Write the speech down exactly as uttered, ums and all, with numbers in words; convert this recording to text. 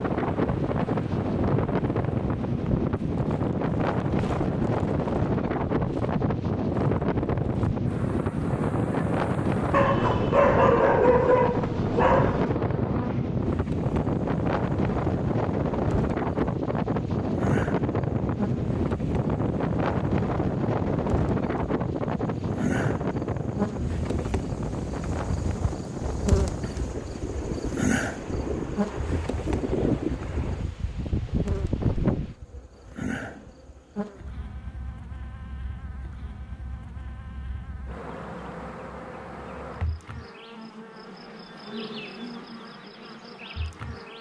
(no speech)